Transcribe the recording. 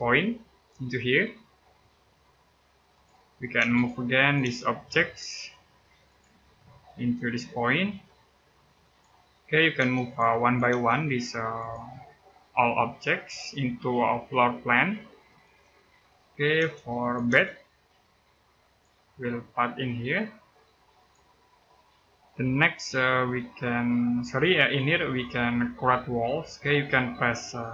point into here. We can move again these objects into this point. Okay, you can move one by one these all objects into our floor plan. Okay, for bed, we'll put in here. The next in here we can create walls. Okay, you can press